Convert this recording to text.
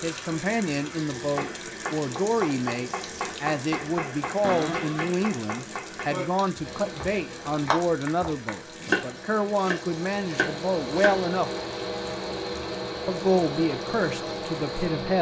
his companion in the boat, or dory mate, as it would be called in New England, had gone to cut bait on board another boat. But Kirwan could manage the boat well enough. Go be accursed to the pit of hell.